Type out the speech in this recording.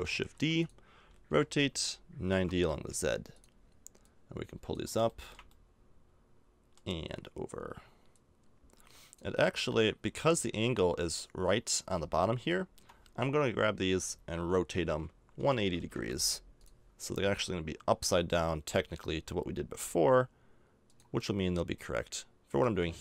Shift D, rotate 90 along the Z. And we can pull these up and over. And actually, because the angle is right on the bottom here, I'm going to grab these and rotate them 180 degrees. So they're actually going to be upside down technically to what we did before, which will mean they'll be correct for what I'm doing